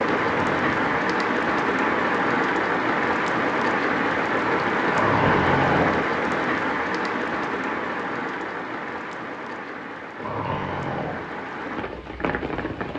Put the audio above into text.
(no speech)